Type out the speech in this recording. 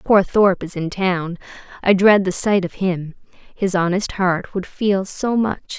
Poor Thorpe is in town. I dread the sight of him. His honest heart would feel so much